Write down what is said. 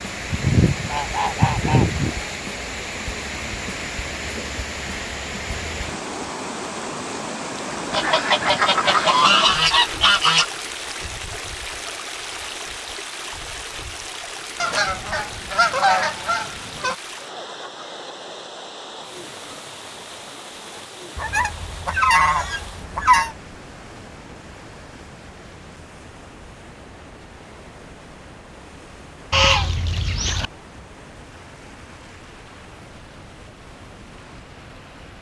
(no speech)